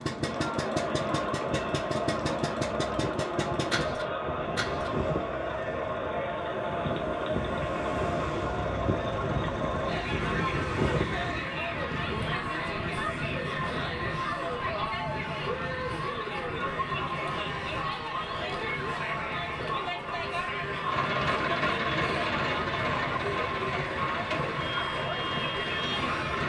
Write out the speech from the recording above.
(no speech)